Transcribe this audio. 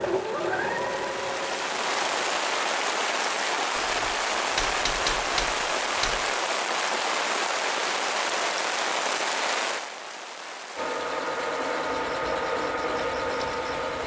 (no speech)